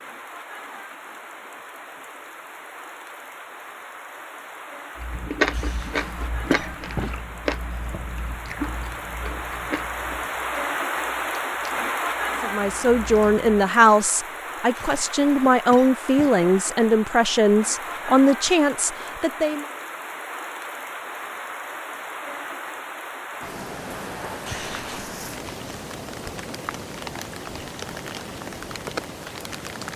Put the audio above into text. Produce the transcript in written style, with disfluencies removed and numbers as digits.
My sojourn in the house, I questioned my own feelings and impressions on the chance that they...